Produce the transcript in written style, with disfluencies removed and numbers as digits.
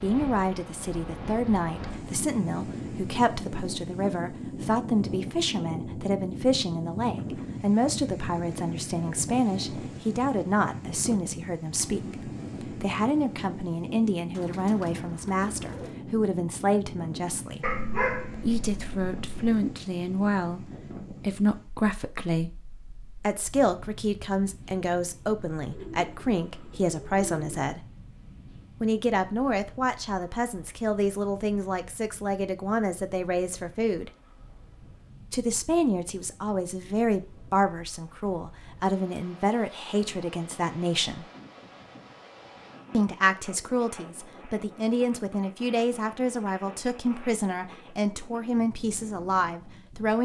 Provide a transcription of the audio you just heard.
Being arrived at the city the third night, the sentinel, who kept the post of the river, thought them to be fishermen that had been fishing in the lake, and most of the pirates understanding Spanish, he doubted not as soon as he heard them speak. They had in their company an Indian who had run away from his master, who would have enslaved him unjustly. Edith wrote fluently and well, if not graphically. At Skilk, Rakid comes and goes openly. At Crink, he has a price on his head. When you get up north, watch how the peasants kill these little things like six-legged iguanas that they raise for food. To the Spaniards, he was always very barbarous and cruel, out of an inveterate hatred against that nation. To act his cruelties, but the Indians within a few days after his arrival took him prisoner and tore him in pieces alive, throwing